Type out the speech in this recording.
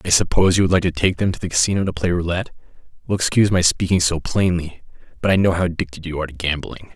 I suppose you would like to take them to the casino to play roulette? Well, excuse my speaking so plainly, but I know how addicted you are to gambling.